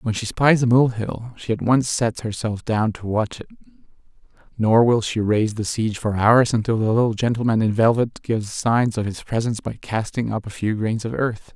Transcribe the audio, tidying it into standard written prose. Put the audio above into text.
When she spies a molehill, she at once sets herself down to watch it. Nor will she raise the siege for hours until the little gentleman in velvet gives signs of his presence by casting up a few grains of earth.